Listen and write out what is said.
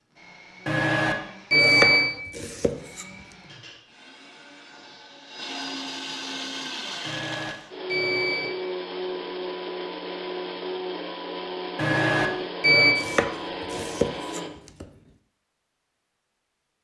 (no speech)